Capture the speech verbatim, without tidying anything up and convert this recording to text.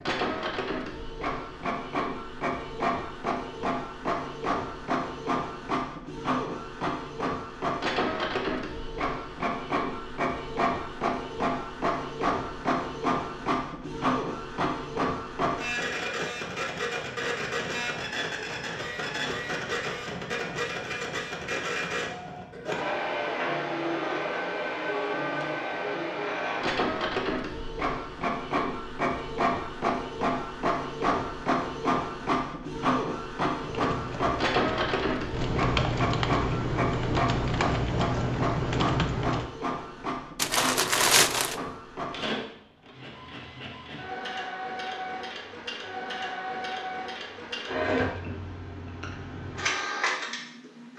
(no speech)